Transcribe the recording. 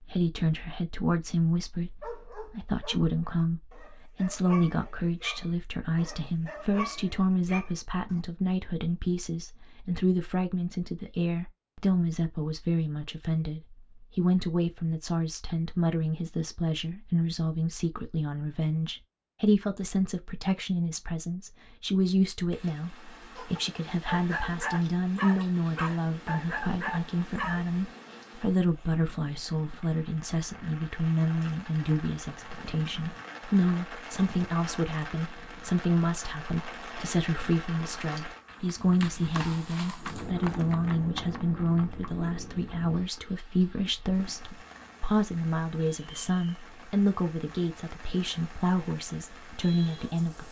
Hetty turned her head towards him, whispered, "I thought you wouldn't come," and slowly got courage to lift her eyes to him. First he tore Mazeppa's patent of knighthood in pieces, and threw the fragments into the air. Still Mazeppa was very much offended. He went away from the Czar's tent muttering his displeasure, and resolving secretly on revenge. Hetty felt a sense of protection in his presence. She was used to it now. If she could have had the past undone, and know no other love than her quiet liking for Adam, her little butterfly soul fluttered incessantly between memory and dubious expectation. No, something else would happen, something must happen, to set her free from this dread. He is going to see Hetty again. That is the longing which has been growing for the last 3 hours to a feverish thirst. Pause in the mild rays of the sun, and look over the gates at the patient plough horses turning at the end of the